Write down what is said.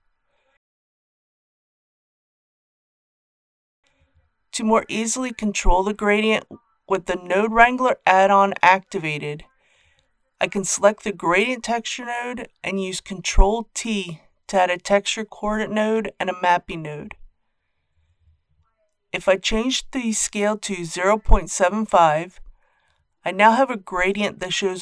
To more easily control the gradient with the Node Wrangler add-on activated, I can select the gradient texture node and use Ctrl-T to add a texture coordinate node and a mapping node. If I change the scale to 0.75, I now have a gradient that shows